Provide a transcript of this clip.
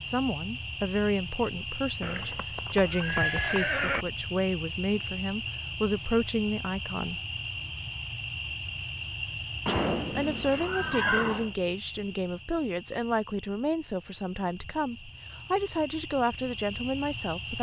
Someone, a very important personage, judging by the haste with which way was made for him, was approaching the icon. And observing that Digby was engaged in a game of billiards, and likely to remain so for some time to come, I decided to go after the gentleman myself without